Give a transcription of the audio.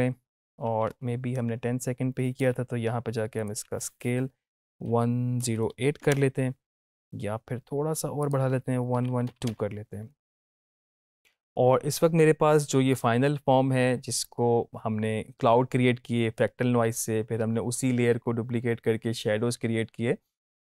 और may be हमने 10 second पे ही किया था, तो यहाँ पे जाके हम इसका स्केल 108 कर लेते हैं, या फिर थोड़ा सा और बढ़ा लेते हैं 112 कर लेते हैं। और इस वक्त मेरे पास जो ये फाइनल फॉर्म है जिसको हमने क्लाउड क्रिएट किए फ्रैक्टल नॉइज़ से, फिर हमने उसी लेयर को डुप्लीकेट करके शेडोज़ क्रिएट किए,